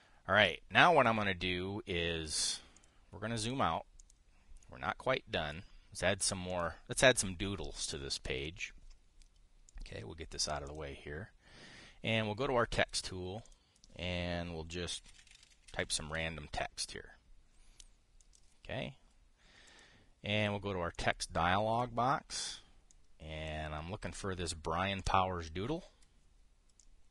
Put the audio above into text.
All right, now what I'm going to do is we're going to zoom out. We're not quite done. Let's add some more. Let's add some doodles to this page. Okay, we'll get this out of the way here. And we'll go to our text tool and we'll just type some random text here. Okay. And we'll go to our text dialog box. And I'm looking for this Brian Powers doodle.